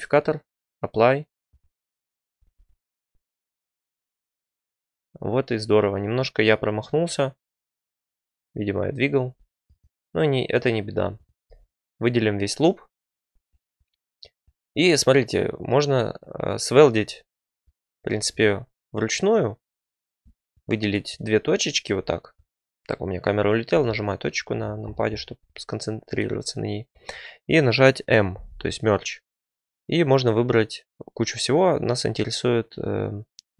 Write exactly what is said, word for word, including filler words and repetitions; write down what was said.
идентификатор, apply. Вот и здорово. Немножко я промахнулся. Видимо, я двигал. Но не, это не беда. Выделим весь луп. И смотрите, можно э, свелдить, в принципе, вручную. Выделить две точечки вот так. Так, у меня камера улетела. Нажимаю точку на нампаде, чтобы сконцентрироваться на ней. И нажать M, то есть merge. И можно выбрать кучу всего. Нас интересует э,